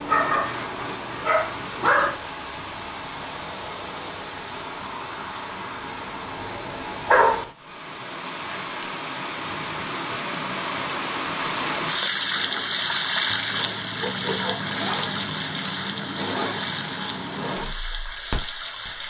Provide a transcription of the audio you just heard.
(no speech)